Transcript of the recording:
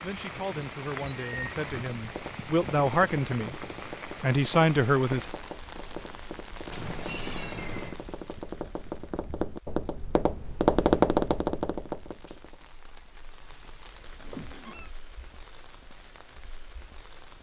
Then she called him to her one day and said to him, "Wilt thou hearken to me?" And he signed to her with his